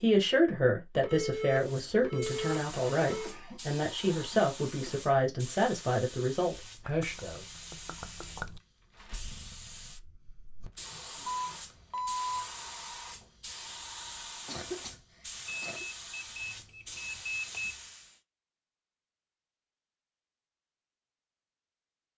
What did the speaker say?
He assured her that this affair was certain to turn out all right, and that she herself would be surprised and satisfied at the result. Hashtag.